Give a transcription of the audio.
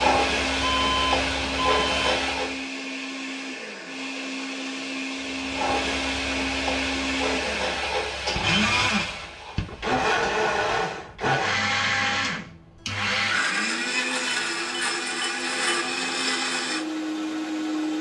(no speech)